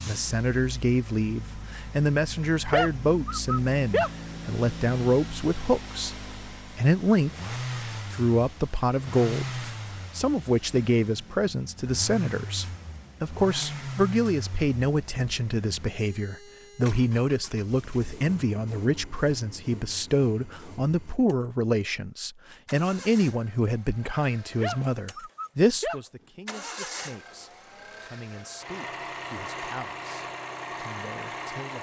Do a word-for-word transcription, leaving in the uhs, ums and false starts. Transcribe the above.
The senators gave leave, and the messengers hired boats and men, and let down ropes with hooks, and at length drew up the pot of gold, some of which they gave as presents to the senators. Of course Virgilius paid no attention to this behaviour, though he noticed they looked with envy on the rich presents he bestowed on the poorer relations, and on anyone who had been kind to his mother. This was the king of the snakes, coming in state to his palace to know till